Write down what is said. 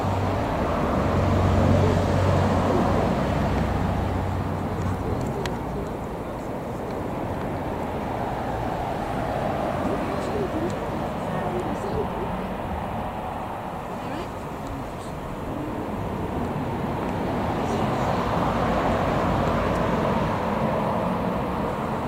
(no speech)